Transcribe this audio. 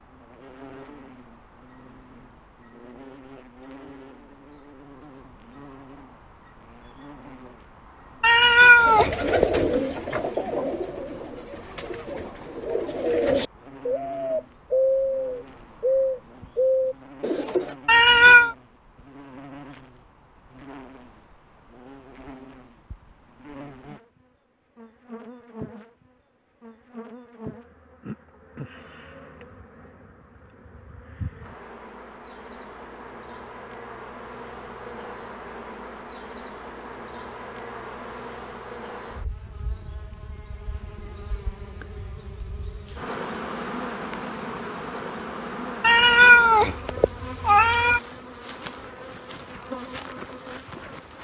(no speech)